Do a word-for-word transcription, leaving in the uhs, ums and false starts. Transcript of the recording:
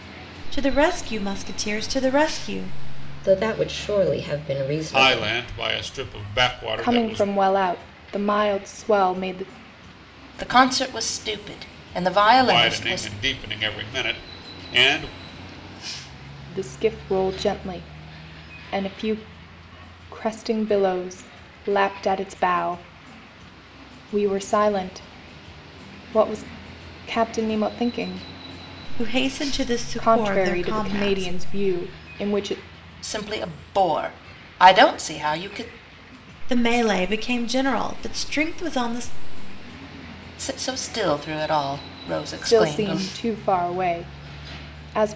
To the rescue, musketeers, to the rescue! Though that would surely have been reasonable. Highland by a strip of backwater. Coming was... from well out, the mild swell made the... The concert was stupid, and the violinist widening was... and deepening every minute, and... The skiff rolled gently, and a few cresting billows lapped at its bow. We were silent. What was Captain Nemo thinking? Who hastened to the succor Contrary to the Canadian's view, in which it... Simply a bore. I don't see how you could... The melee became general, but strength was on the... Sit so still through it all, Rose exclaimed. Still seemed too far away.